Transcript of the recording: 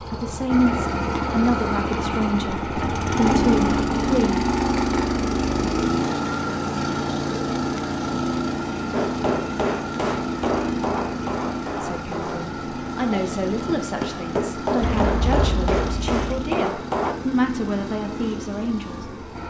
At the same instant another ragged stranger, then 2, 3. Said Catherine, I know so little of such things that I cannot judge whether it is cheap or dear, no matter whether they are thieves or angels.